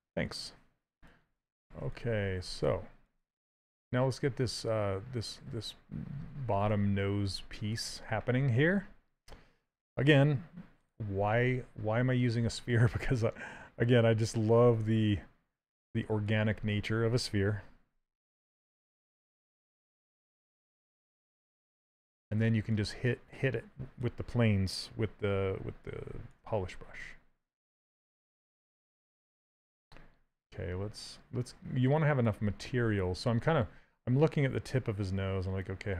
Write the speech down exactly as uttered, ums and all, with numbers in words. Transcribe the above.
Thanks. Okay, so now let's get this uh, this this bottom nose piece happening here. Again, why why am I using a sphere? Because I, again, I just love the the organic nature of a sphere. And then you can just hit hit it with the planes with the with the polish brush. Okay, let's let's you want to have enough material. So I'm kind of I'm looking at the tip of his nose. I'm like, okay,